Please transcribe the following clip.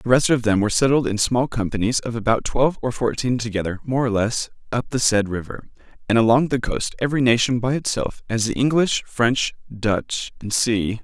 The rest of them were settled in small companies of about 12 or 14 together, more or less, up the said river, and along the coast, every nation by itself, as the English, French, Dutch, and sea,